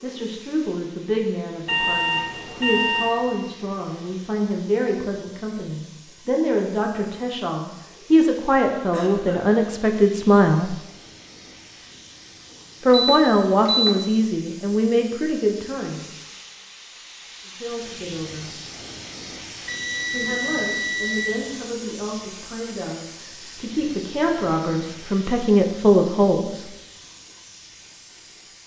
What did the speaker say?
Mr. Struble is the big man of the party. He is tall and strong, and we find him very pleasant company. Then there is Dr. Teschall. He is a quiet fellow with an unexpected smile. For a while walking was easy, and we made pretty good time. The hill to get over. We had lunch, and the men covered the elk with pine boughs to keep the camp robbers from pecking it full of holes.